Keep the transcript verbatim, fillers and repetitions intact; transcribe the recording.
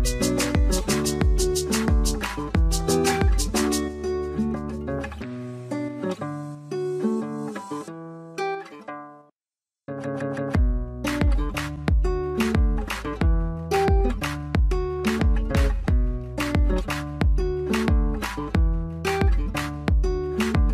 (no speech)